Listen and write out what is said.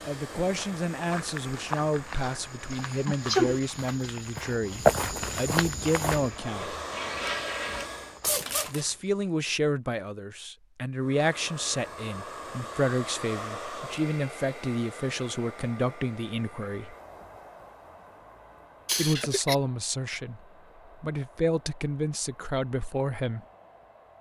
The questions and answers which now pass between him and the various members of the jury, I need give no account. This feeling was shared by others, and a reaction set in Frederick's favor, which even affected the officials who were conducting the inquiry. It was a solemn assertion, but it failed to convince the crowd before him.